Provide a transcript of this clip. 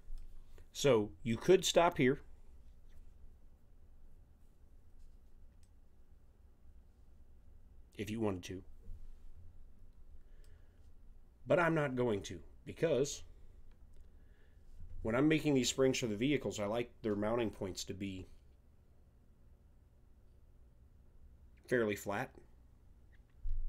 So you could stop here. If you wanted to. But I'm not going to, because when I'm making these springs for the vehicles, I like their mounting points to be fairly flat.